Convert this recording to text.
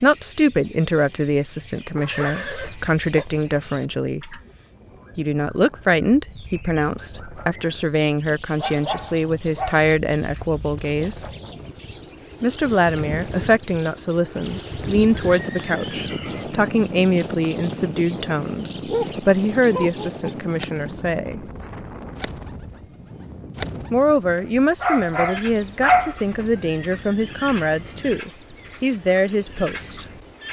"Not stupid," interrupted the Assistant Commissioner, contradicting deferentially. "You do not look frightened," he pronounced, after surveying her conscientiously with his tired and equable gaze. Mr. Vladimir, affecting not to listen, leaned towards the couch, talking amiably in subdued tones, but he heard the Assistant Commissioner say, "Moreover, you must remember that he has got to think of the danger from his comrades too. He's there at his post.